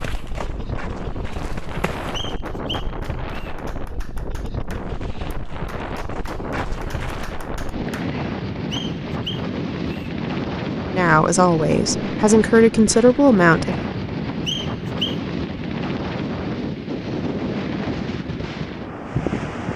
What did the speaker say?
Now, as always, has incurred a considerable amount of